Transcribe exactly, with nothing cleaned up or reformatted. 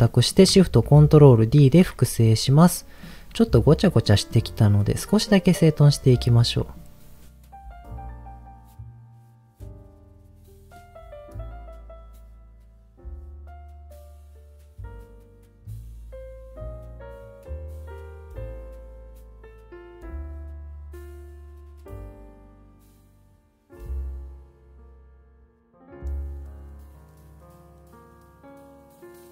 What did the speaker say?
択して シフトコントロールディー で複製します。ちょっとごちゃごちゃしてきたので少しだけ整頓していきましょう。